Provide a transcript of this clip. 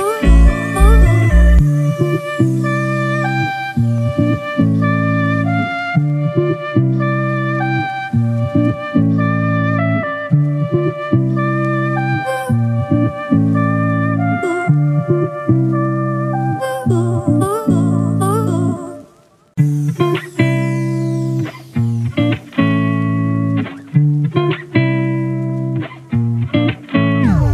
(no speech)